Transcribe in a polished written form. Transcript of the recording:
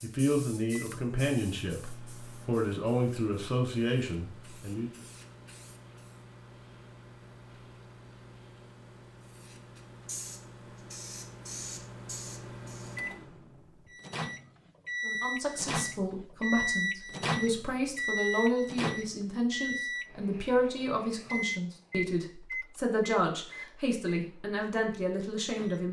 He feels the need of companionship, for it is owing through association and an unsuccessful combatant, he was praised for the loyalty of his intentions and the purity of his conscience, said the judge, hastily and evidently a little ashamed of himself.